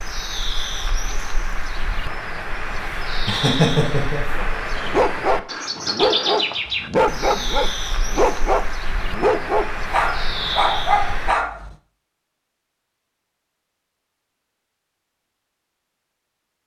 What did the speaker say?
(no speech)